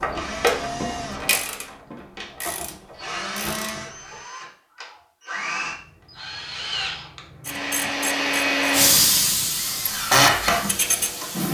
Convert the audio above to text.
(no speech)